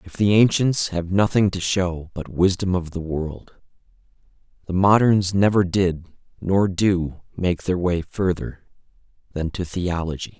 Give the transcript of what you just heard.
If the ancients have nothing to show but wisdom of the world, the moderns never did, nor do, make their way further than to theology.